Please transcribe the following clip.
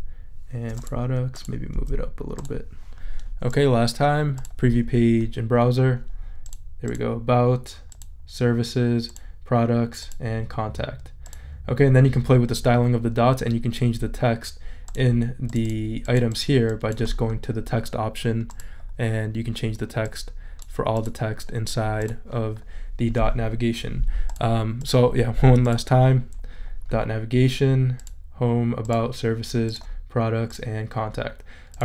and products, maybe move it up a little bit. Okay, last time, preview page and browser. There we go, about, services, products, and contact. Okay, and then you can play with the styling of the dots, and you can change the text in the items here by just going to the text option, and you can change the text for all the text inside of the dot navigation. So yeah, one last time, dot navigation, home, about, services, products, and contact.